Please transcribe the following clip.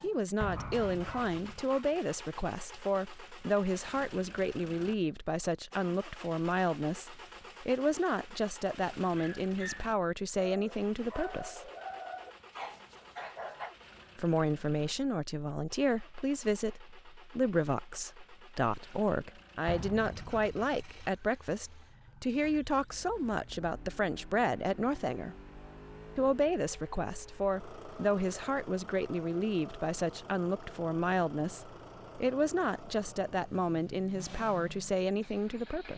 He was not ill-inclined to obey this request, for, though his heart was greatly relieved by such unlooked-for mildness, it was not just at that moment in his power to say anything to the purpose. For more information or to volunteer, please visit LibriVox.org. I did not quite like, at breakfast, to hear you talk so much about the French bread at Northanger. To obey this request, for, though his heart was greatly relieved by such unlooked-for mildness, it was not just at that moment in his power to say anything to the purpose.